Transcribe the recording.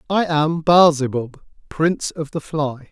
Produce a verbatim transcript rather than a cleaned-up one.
I am Beelzebub, Prince of the Fly.